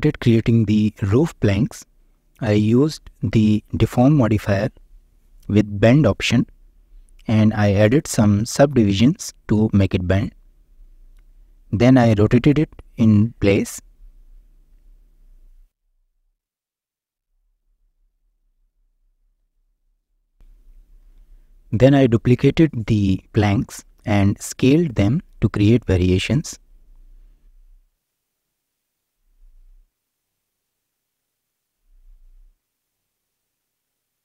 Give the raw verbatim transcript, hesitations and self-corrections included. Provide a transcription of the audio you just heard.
After creating the roof planks, I used the deform modifier with bend option and I added some subdivisions to make it bend. Then I rotated it in place. Then I duplicated the planks and scaled them to create variations.